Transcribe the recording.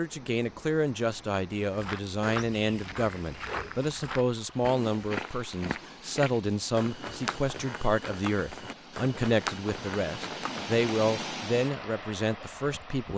To gain a clear and just idea of the design and end of government, let us suppose a small number of persons settled in some sequestered part of the earth, unconnected with the rest. They will then represent the first people